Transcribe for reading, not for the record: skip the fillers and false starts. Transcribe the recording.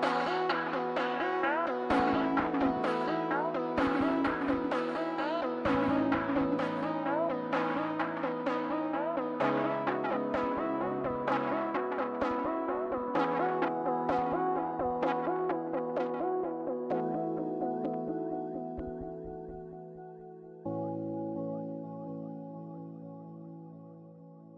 (no speech)